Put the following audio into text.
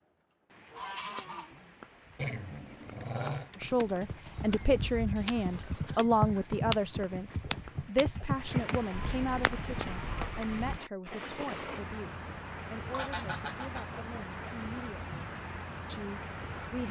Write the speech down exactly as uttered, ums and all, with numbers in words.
shoulder and a pitcher in her hand, along with the other servants. This passionate woman came out of the kitchen and met her with a torrent of abuse and ordered her to give up the linen immediately. She